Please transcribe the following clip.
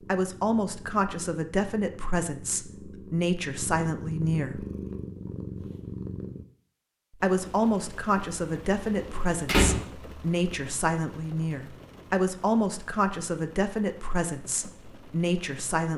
I was almost conscious of a definite presence, nature silently near. I was almost conscious of a definite presence, nature silently near. I was almost conscious of a definite presence, nature silently